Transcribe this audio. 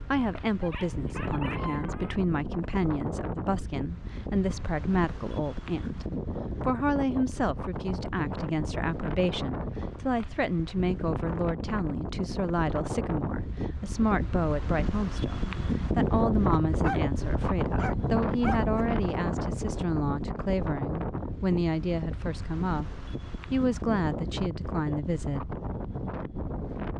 I have ample business upon my hands between my companions of the buskin and this pragmatical old aunt, for Harleigh himself refused to act against her approbation, till I threatened to make over Lord Townley to Sir Lydell Sycamore, a smart beau at Brighthelmstone, that all the mammas and aunts are afraid of, though he had already asked his sister-in-law to Clavering, when the idea had first come up. He was glad that she had declined the visit.